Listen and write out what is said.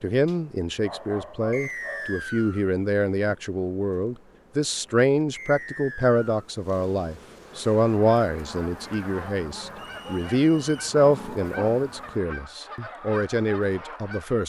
To him, in Shakespeare's play, to a few here and there in the actual world, this strange practical paradox of our life, so unwise in its eager haste, reveals itself in all its clearness, or at any rate of the first